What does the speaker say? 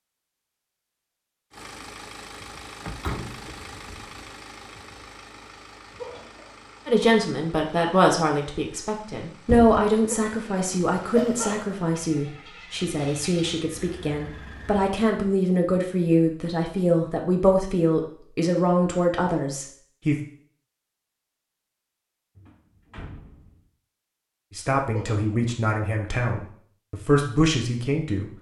A gentleman, but that was hardly to be expected. No, I don't sacrifice you. I couldn't sacrifice you, she said as soon as she could speak again. But I can't believe in a good for you that I feel, that we both feel, is a wrong toward others. He's stopping till he reached Nottingham town. The first bushes he came to